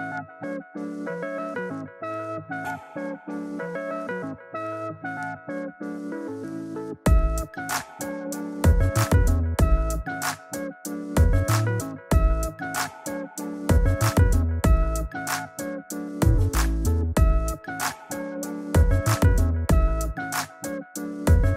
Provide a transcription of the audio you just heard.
(no speech)